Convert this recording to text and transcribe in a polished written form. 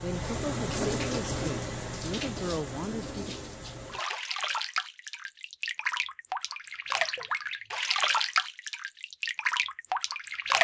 When Coco had safely escaped, the little girl wandered through the